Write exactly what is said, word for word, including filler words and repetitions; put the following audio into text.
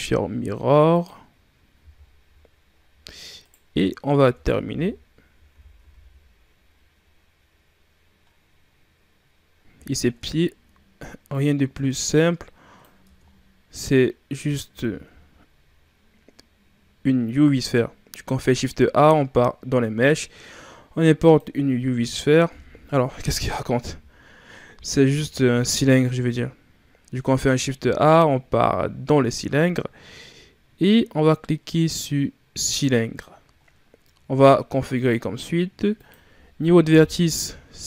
Sphere Mirror. Et on va terminer et ces pieds, rien de plus simple, c'est juste une U V sphère. Du coup on fait Shift A, on part dans les mèches, on importe une U V sphère. Alors qu'est-ce qu'il raconte? C'est juste un cylindre, je veux dire. Du coup on fait un Shift A, on part dans les cylindres et on va cliquer sur cylindre. On va configurer comme suite. Niveau de vertice